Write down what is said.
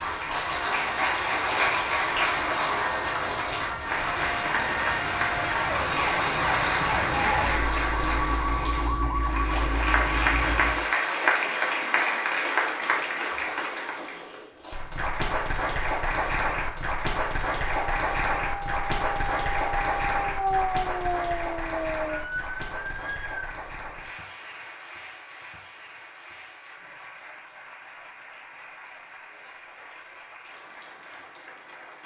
(no speech)